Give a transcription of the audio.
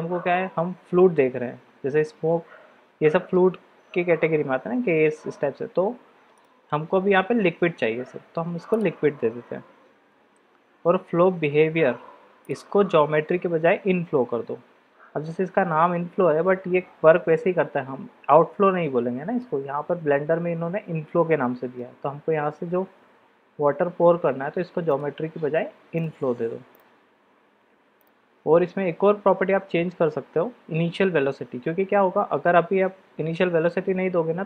हमको क्या है, हम फ्लूट देख रहे हैं, जैसे स्मोक, ये सब फ्लूट की कैटेगरी में आता है ना कि इस टाइप से। तो हमको भी यहाँ पे लिक्विड चाहिए सर, तो हम इसको लिक्विड दे देते हैं। और फ्लो बिहेवियर, इसको ज्योमेट्री के बजाय इनफ्लो कर दो। अब जैसे इसका नाम इनफ्लो है बट ये वर्क वैसे ही करता है, हम आउटफ्लो नहीं बोलेंगे ना इसको। यहाँ पर ब्लेंडर में इन्होंने इनफ्लो के नाम से दिया है, तो हमको यहाँ से जो वाटर पोर करना है तो इसको ज्योमेट्री की बजाय इनफ्लो दे दो। और इसमें एक और प्रॉपर्टी आप चेंज कर सकते हो, इनिशियल वेलोसिटी, क्योंकि क्या होगा अगर अभी आप इनिशियल वेलोसिटी नहीं दोगे ना